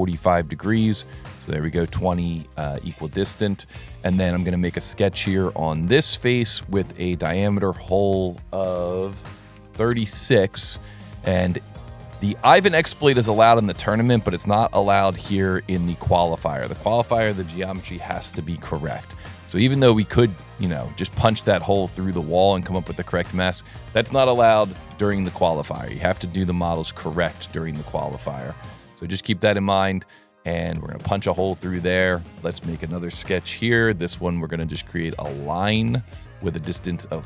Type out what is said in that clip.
45 degrees. So there we go, 20 equidistant. And then I'm going to make a sketch here on this face with a diameter hole of 36. And the Ivan X-Blade is allowed in the tournament, but it's not allowed here in the qualifier. The qualifier, the geometry has to be correct. So even though we could, you know, just punch that hole through the wall and come up with the correct mask, that's not allowed during the qualifier. You have to do the models correct during the qualifier. So just keep that in mind. And we're going to punch a hole through there. Let's make another sketch here. This one, we're going to just create a line with a distance of